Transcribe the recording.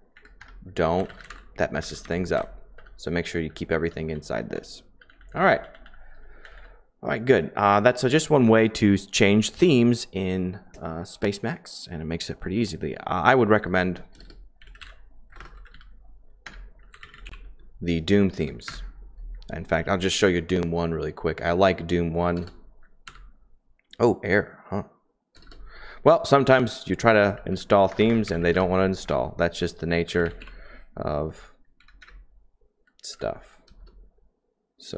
Don't. That messes things up. So make sure you keep everything inside this. All right. All right, good. That's just one way to change themes in Spacemacs, and it makes it pretty easily. I would recommend the Doom themes. In fact, I'll just show you Doom 1 really quick. I like Doom 1. Oh, error, huh? Well, sometimes you try to install themes and they don't want to install. That's just the nature of stuff.